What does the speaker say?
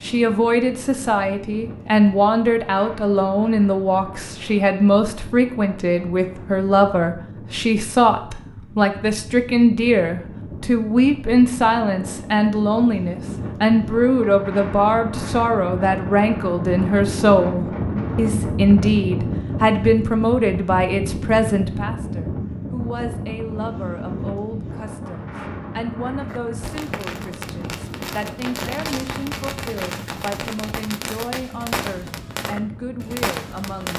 She avoided society and wandered out alone in the walks she had most frequented with her lover. She sought, like the stricken deer, to weep in silence and loneliness, and brood over the barbed sorrow that rankled in her soul. This, indeed, had been promoted by its present pastor, who was a lover of old customs, and one of those simple Christians that think their mission fulfilled by promoting joy on earth and goodwill among